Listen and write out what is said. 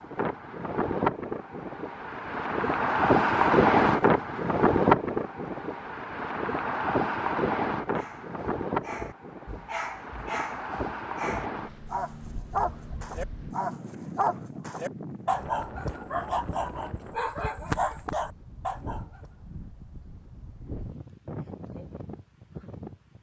(no speech)